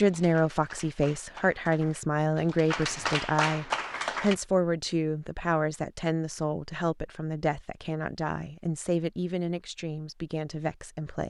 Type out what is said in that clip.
Astrid's narrow, foxy face, heart-hiding smile, and gray, persistent eye. Henceforward, too, the powers that tend the soul to help it from the death that cannot die, and save it even in extremes, began to vex and plague.